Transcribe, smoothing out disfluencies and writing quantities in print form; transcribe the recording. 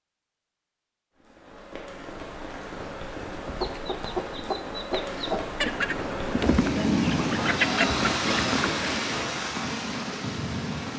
(no speech)